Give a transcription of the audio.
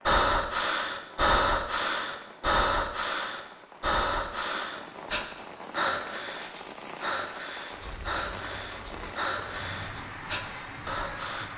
(no speech)